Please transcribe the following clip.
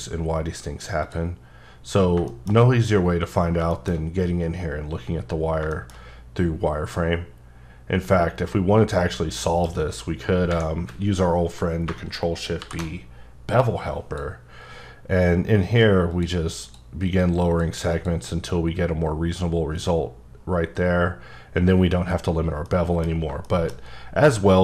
and why these things happen. So no easier way to find out than getting in here and looking at the wire through wireframe. In fact, if we wanted to actually solve this, we could use our old friend, the Control-Shift-B bevel helper. And in here, we just begin lowering segments until we get a more reasonable result right there. And then we don't have to limit our bevel anymore. But as well,